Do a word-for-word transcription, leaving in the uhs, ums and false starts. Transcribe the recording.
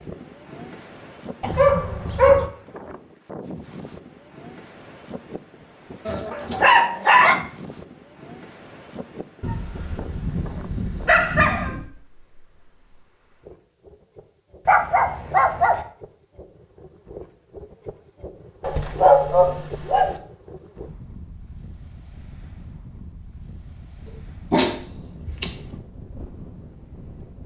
(no speech)